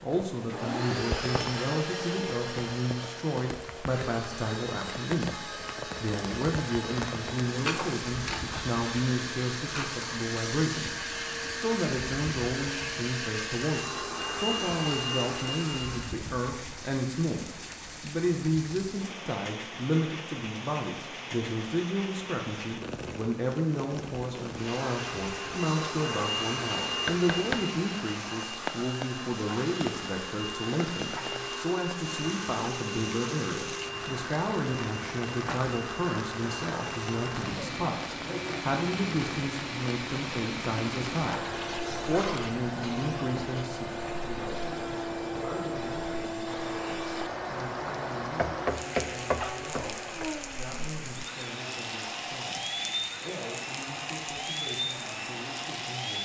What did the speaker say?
Also, the family were ancient relatives to the earth has been destroyed by past tidal afternoons. They are residues in continuing locations which now emit scarcity susceptible vibrations, so that it turns always the same place to work. So far was dealt mainly with the earth and its moon, but is the existence of tides limited to these bodies? This residual discrepancy, when every known force has been allowed for, amounts to about 1 hour. And the more it increases will be for the radius vector to lengthen, so as to sweep out a bigger area. The scouring action of the tidal currents themselves is not to these spots, having the distance make them 8 times as high. Quartering is the increase in sea level, rather than increasing the tidal universe above that will displace the big stone. All from actual observations after restricting